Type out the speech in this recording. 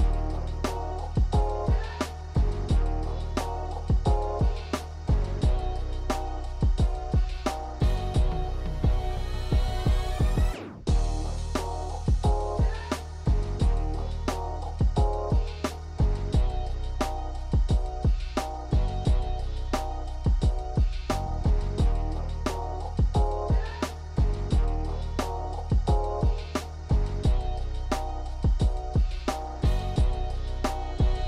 (no speech)